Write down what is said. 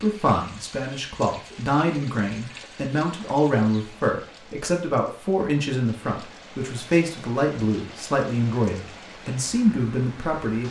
with fine Spanish cloth dyed in grain and mounted all round with fur, except about 4 inches in the front, which was faced with light blue, slightly embroidered, and seemed to have been the property of